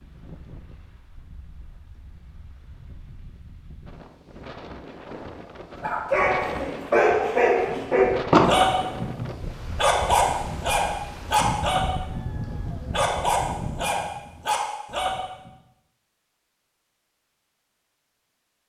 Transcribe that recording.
(no speech)